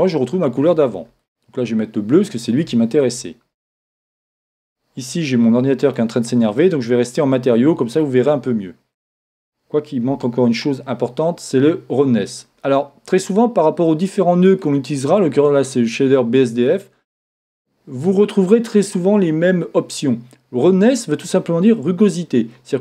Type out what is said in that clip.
Moi, je retrouve ma couleur d'avant. Donc là, je vais mettre le bleu parce que c'est lui qui m'intéressait. Ici, j'ai mon ordinateur qui est en train de s'énerver, donc je vais rester en matériaux, comme ça vous verrez un peu mieux. Quoi qu'il manque encore une chose importante, c'est le roughness. Alors, très souvent, par rapport aux différents nœuds qu'on utilisera, en l'occurrence là, c'est le shader BSDF, vous retrouverez très souvent les mêmes options. Roughness veut tout simplement dire rugosité.